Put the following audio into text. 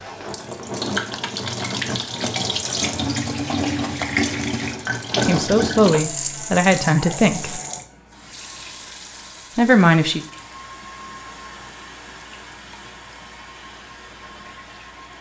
It came so slowly that I had time to think. Never mind if she...